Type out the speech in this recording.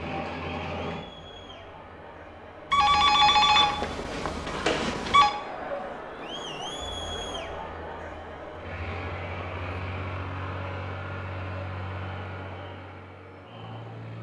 (no speech)